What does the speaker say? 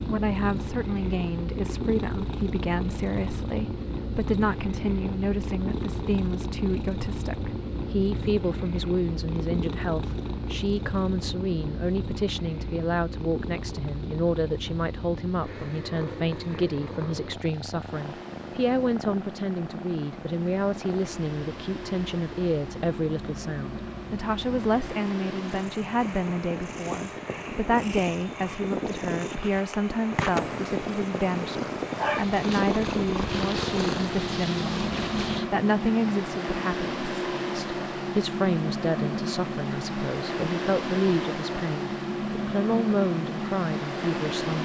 "What I have certainly gained is freedom," he began seriously, but did not continue, noticing that this theme was too egotistic. He feeble from his wounds and his injured health, she calm and serene, only petitioning to be allowed to walk next to him in order that she might hold him up when he turned faint and giddy from his extreme suffering. Pierre went on pretending to read, but in reality listening with acute tension of ear to every little sound. Natasha was less animated than she had been the day before, but that day, as he looked at her, Pierre sometimes felt as if he was vanishing, and that neither he nor she existed any longer, that nothing existed but happiness. His frame was deadened to suffering, I suppose, for he felt relieved of his pain, but Clement moaned and cried in feverish slumber.